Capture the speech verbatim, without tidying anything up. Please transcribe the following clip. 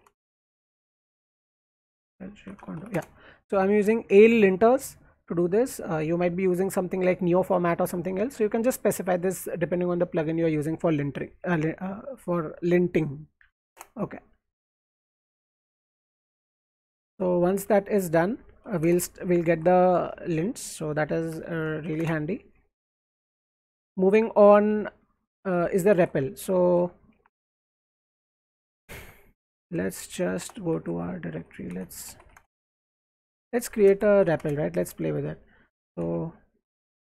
Yeah, so I'm using A L linters to do this. Uh, you might be using something like Neo format or something else, so you can just specify this depending on the plugin you are using for lintering, uh, uh, for linting. Okay, so once that is done, uh, we'll we'll get the lints, so that is uh, really handy. Moving on uh, is the R E P L. So let's just go to our directory. Let's let's create a R E P L, right? Let's play with it. So